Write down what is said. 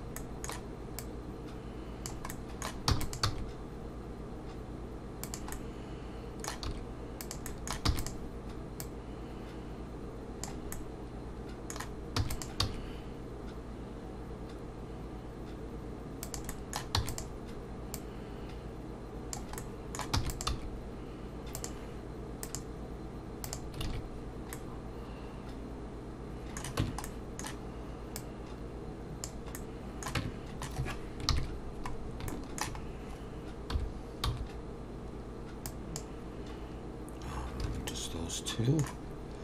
Two.